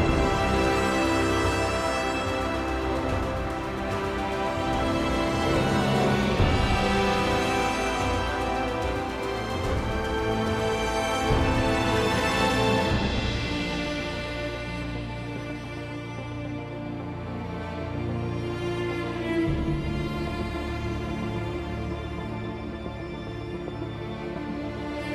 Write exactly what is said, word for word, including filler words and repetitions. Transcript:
(no speech)